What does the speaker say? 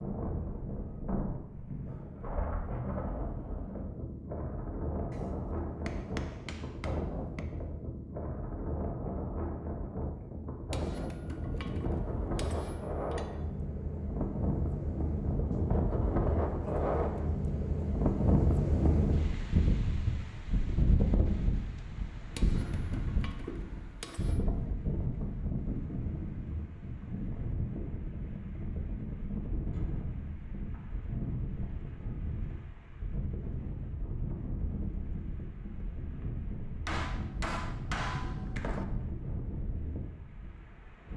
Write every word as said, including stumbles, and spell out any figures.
(no speech)